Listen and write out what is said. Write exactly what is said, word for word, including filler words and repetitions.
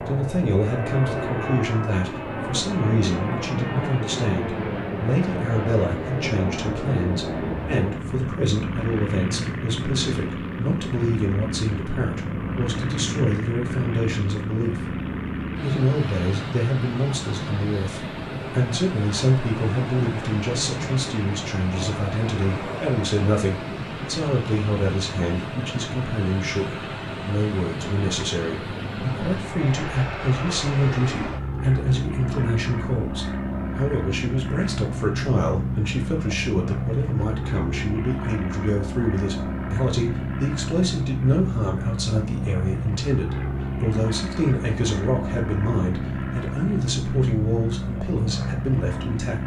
So Nathaniel had come to the conclusion that, for some reason which he did not understand, Lady Arabella had changed her plans, and, for the present at all events, was pacific. Not to believe in what seemed apparent was to destroy the very foundations of belief. Yet in old days there had been monsters on the earth, and certainly some people had believed in just such mysterious changes of identity. Adam said nothing, but silently held out his hand, which his companion shook. No words were necessary. You are quite free to act as you see your duty, and as your inclination calls. However, she was braced up for a trial, and she felt assured that whatever might come she would be able to go through with it. In reality, the explosive did no harm outside the area intended. Although sixteen acres of rock had been mined, and only the supporting walls and pillars had been left intact.